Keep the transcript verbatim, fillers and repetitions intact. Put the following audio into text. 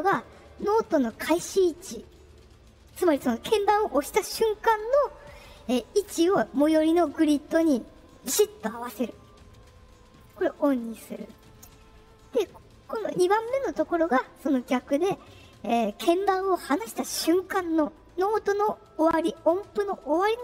がノートの開始位置、つまりその鍵盤を押した瞬間のえ位置を最寄りのグリッドにビシッと合わせる。これをオンにする。で、このにばんめのところがその逆で、えー、鍵盤を離した瞬間のノートの終わり、音符の終わりの